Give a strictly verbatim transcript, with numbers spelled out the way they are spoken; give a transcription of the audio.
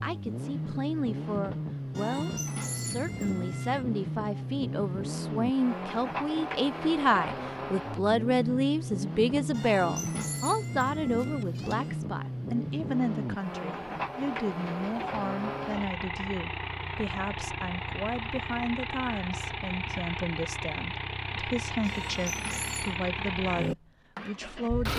I could see plainly for, well, certainly seventy-five feet over swaying kelpweed eight feet high, with blood-red leaves as big as a barrel, all dotted over with black spots. And even in the country, you did me more harm than I did you. Perhaps I'm quite behind the times and can't understand. His handkerchief to wipe the blood, which flowed